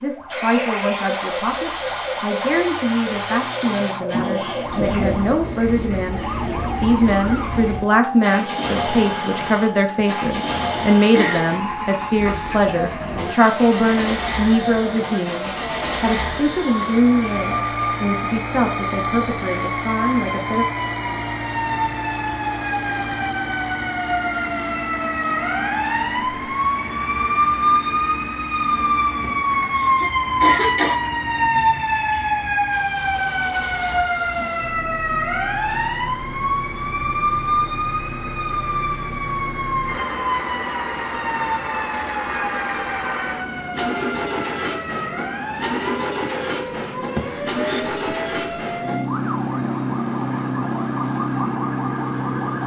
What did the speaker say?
This trifle once out of your pocket, I guarantee you that that's the end of the matter, and that you have no further demands. These men threw the black masks of paste which covered their faces, and made of them, at fear's pleasure, charcoal burners, Negroes, or demons, had a stupid and gloomy air, and it could be felt that they perpetrated a crime like a bit of